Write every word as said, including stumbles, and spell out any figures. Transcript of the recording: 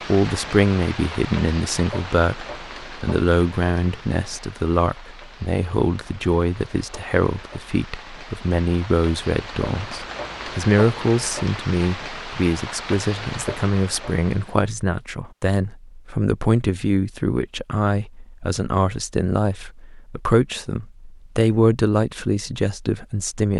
All the spring may be hidden in the single bird, and the low-ground nest of the lark may hold the joy that is to herald the feet of many rose-red dawns. His miracles seem to me to be as exquisite as the coming of spring and quite as natural. Then, from the point of view through which I, as an artist in life, approach them, they were delightfully suggestive and stimulating.